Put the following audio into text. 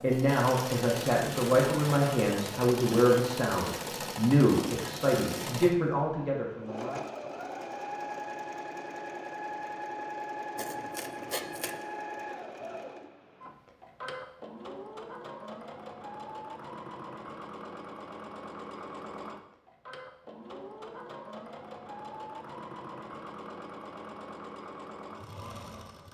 And now, as I sat with the rifle in my hands, I was aware of a sound. New, exciting, different altogether from the last.